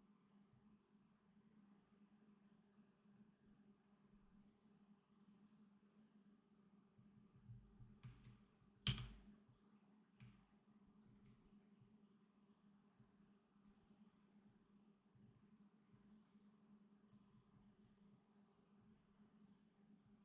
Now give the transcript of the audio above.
(no speech)